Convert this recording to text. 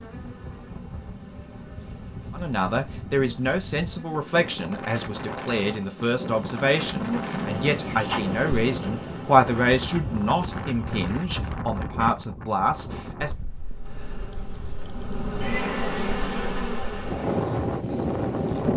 On another, there is no sensible reflection, as was declared in the first observation, and yet I see no reason why the rays should not impinge on the parts of glass as